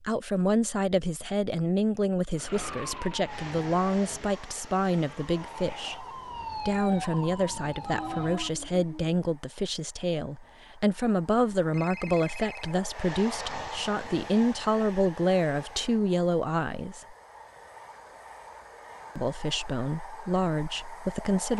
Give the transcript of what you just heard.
Out from one side of his head and mingling with his whiskers projected the long, spiked spine of the big fish. Down from the other side of that ferocious head dangled the fish's tail, and from above the remarkable effect thus produced shot the intolerable glare of 2 yellow eyes. Fishbone, large, with a considerable